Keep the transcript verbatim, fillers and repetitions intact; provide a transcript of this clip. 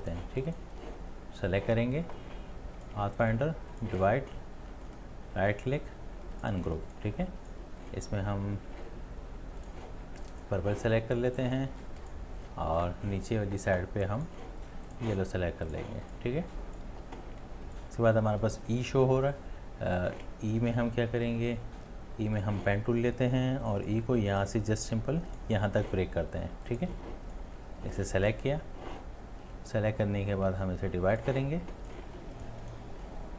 हैं, ठीक है। सेलेक्ट करेंगे path finder, divide, right click, ungroup, ठीक है। इसमें हम पर्पल सेलेक्ट कर लेते हैं और नीचे वाली साइड पे हम येलो सेलेक्ट कर लेंगे, ठीक है। इसके बाद हमारे पास ई शो हो रहा है। ई में हम क्या करेंगे, ई में हम पेन टूल लेते हैं और ई को यहाँ से जस्ट सिंपल यहाँ तक ब्रेक करते हैं, ठीक है। इसे सेलेक्ट किया, सेलेक्ट करने के बाद हम इसे डिवाइड करेंगे